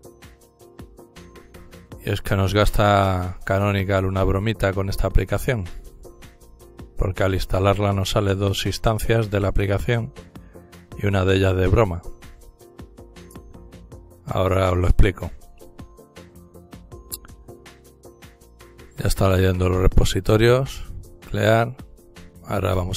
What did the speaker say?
Y es que nos gasta Canonical una bromita con esta aplicación, porque al instalarla nos sale 2 instancias de la aplicación y una de ellas de broma. Ahora os lo explico. Ya está leyendo los repositorios, clear. Ahora vamos